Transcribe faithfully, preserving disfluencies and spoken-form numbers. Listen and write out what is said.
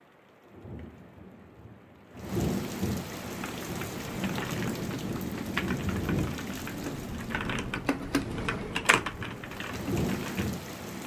(no speech)